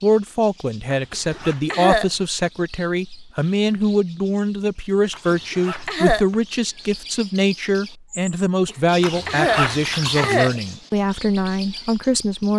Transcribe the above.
Lord Falkland had accepted the office of secretary, a man who adorned the purest virtue with the richest gifts of nature and the most valuable acquisitions of learning. After 9 on Christmas morning.